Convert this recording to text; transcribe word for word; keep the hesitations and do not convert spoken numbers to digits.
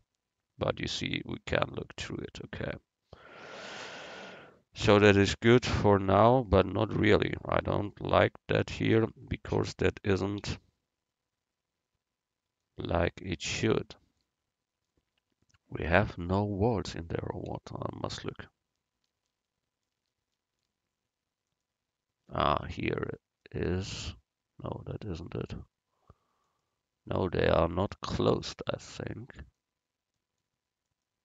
but you see we can look through it. Okay, so that is good for now, but not really. I don't like that here because that isn't like it should. We have no walls in there or what? I must look. Ah, here it is. No, that isn't it. No, they are not closed, I think.